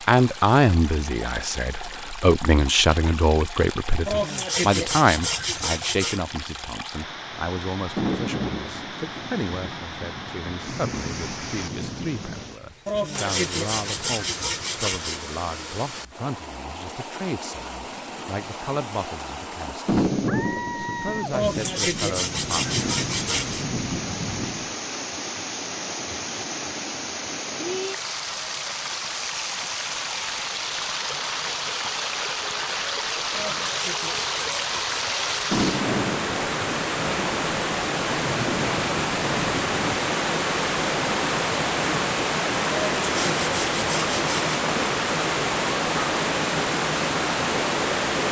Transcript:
And I am busy, I said, opening and shutting a door with great rapidity. By the time I had shaken off Mrs. Thompson, I was almost on thresholds. 6 pennyworth, I said, feeling suddenly that the previous 3 pennyworth sounded rather paltry. Probably the large block in front of me was just a trade sign, like the coloured bottles of the chemist's. Suppose I said to the fellow passing,